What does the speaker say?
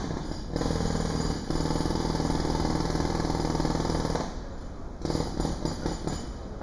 (no speech)